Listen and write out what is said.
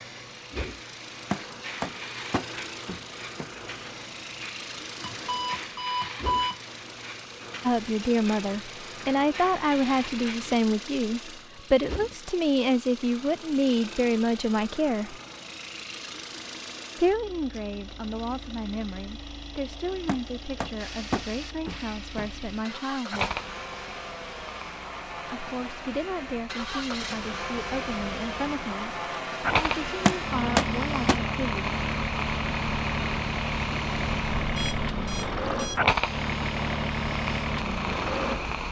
Your dear mother, and I thought I would have to do the same with you, but it looks to me as if you wouldn't need very much of my care." Fairly engraved on the walls of my memory there still remains a picture of the great gray house where I spent my childhood. Of course we did not dare continue our dispute openly in front of him, but we continued our warlike activities.